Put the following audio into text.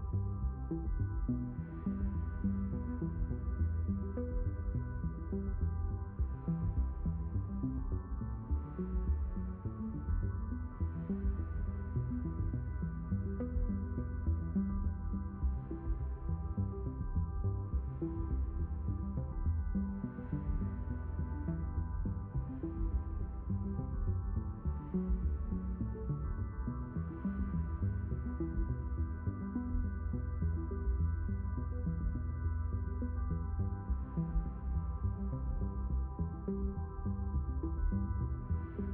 (no speech)